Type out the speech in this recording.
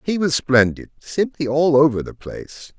He was splendid, simply all over the place.